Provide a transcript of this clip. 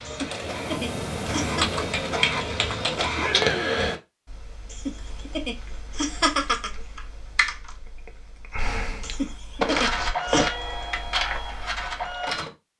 (no speech)